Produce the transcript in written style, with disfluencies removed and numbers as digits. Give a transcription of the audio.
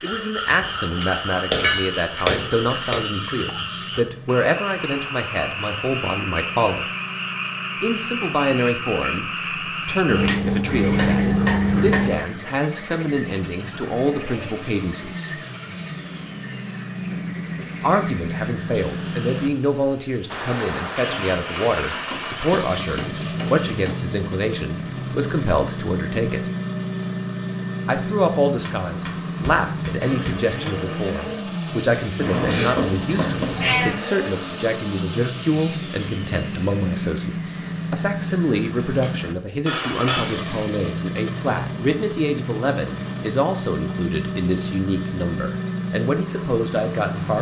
It was an axiom in mathematics with me at that time, though not found any clear, that wherever I could enter my head, my whole body might follow. In simple binary form, ternary if a trio is added, this dance has feminine endings to all the principal cadences. Argument having failed, and there being no volunteers to come in and fetch me out of the water, the poor usher, much against his inclination, was compelled to undertake it. I threw off all disguise, laughed at any suggestion of reform, which I considered as not only useless, but certain of subjecting me to ridicule and contempt among my associates. A facsimile reproduction of a hitherto unpublished Polonaise in A-flat, written at the age of 11, is also included in this unique number, and when he supposed I had gotten far